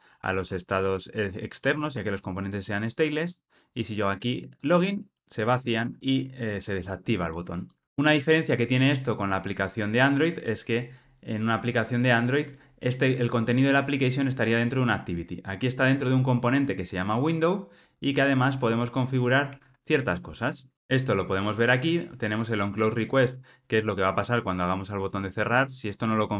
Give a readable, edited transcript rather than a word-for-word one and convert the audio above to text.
a los estados externos, ya que los componentes sean stables. Y si yo hago aquí login, se vacían y se desactiva el botón. Una diferencia que tiene esto con la aplicación de Android es que en una aplicación de Android el contenido de la application estaría dentro de una activity. Aquí está dentro de un componente que se llama window y que además podemos configurar ciertas cosas. Esto lo podemos ver aquí. Tenemos el onClose request, que es lo que va a pasar cuando hagamos al botón de cerrar. Si esto no lo